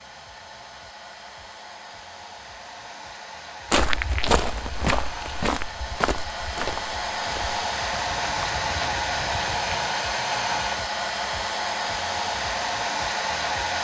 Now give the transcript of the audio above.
(no speech)